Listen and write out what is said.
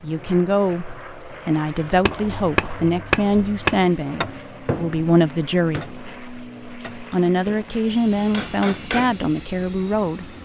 You can go, and I devoutly hope the next man you sandbag will be one of the jury. On another occasion, a man was found stabbed on the Caribou Road,